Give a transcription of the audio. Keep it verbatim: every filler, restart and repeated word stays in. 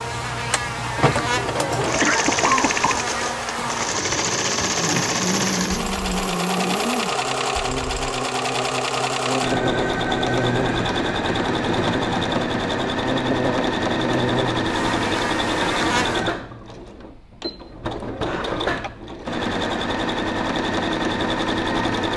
(no speech)